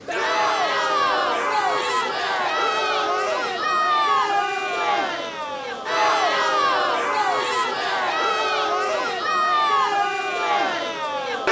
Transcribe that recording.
(no speech)